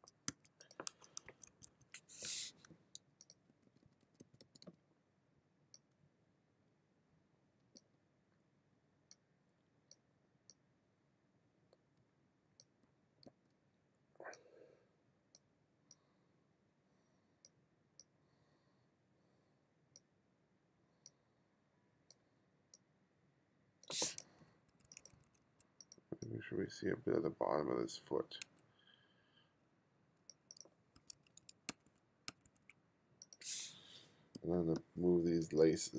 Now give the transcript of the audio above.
Make sure we see a bit of the bottom of this foot. I'm going to move these laces